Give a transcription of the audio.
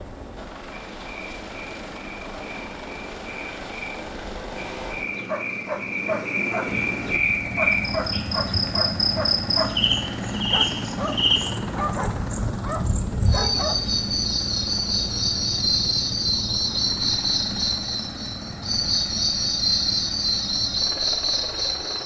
(no speech)